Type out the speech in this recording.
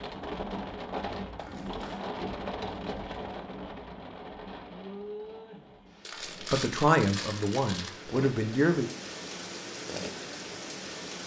But the triumph of the one would have been yearly.